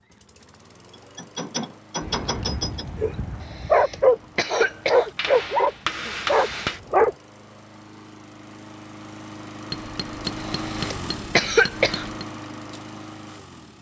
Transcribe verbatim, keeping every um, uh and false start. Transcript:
(no speech)